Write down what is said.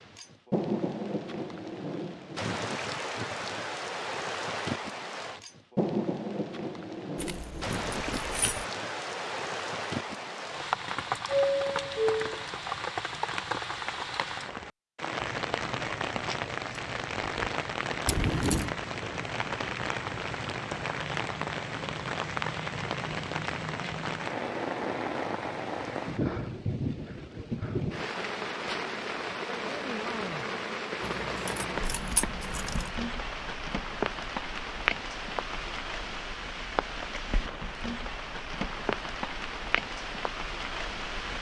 (no speech)